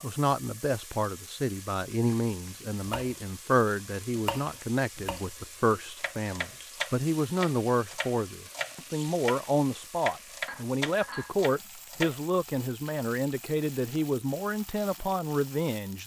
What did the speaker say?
was not in the best part of the city by any means, and the mate inferred that he was not connected with the first families. But he was none the worse for this. Something more on the spot, and when he left the court, his look and his manner indicated that he was more intent upon revenge